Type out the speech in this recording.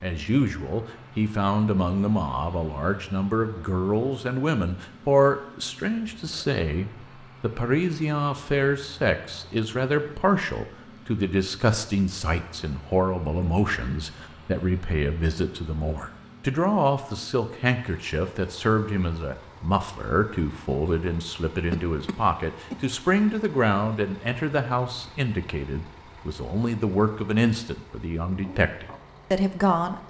As usual, he found among the mob a large number of girls and women, for, strange to say, the Parisien fair sex is rather partial to the disgusting sights and horrible emotions that repay a visit to the morgue. To draw off the silk handkerchief that served him as a muffler, to fold it and slip it into his pocket, to spring to the ground and enter the house indicated, was only the work of an instant for the young detective. That have gone